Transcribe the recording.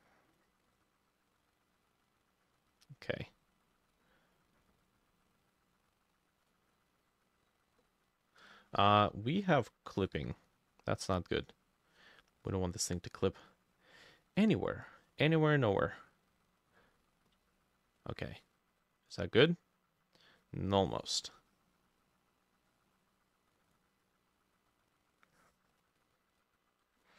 Okay. We have clipping. That's not good. We don't want this thing to clip anywhere. Anywhere, nowhere. Okay. Is that good? Almost.